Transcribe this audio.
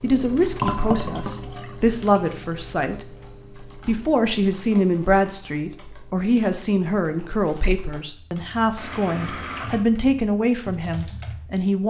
It is a risky process, this love at first sight. Before she has seen him in Bradstreet, or he has seen her in curl papers, and half scorned, had been taken away from him, and he